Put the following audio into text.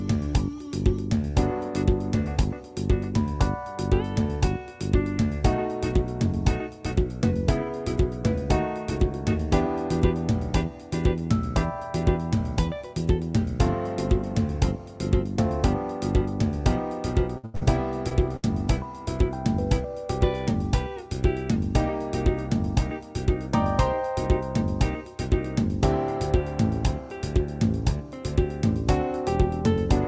(no speech)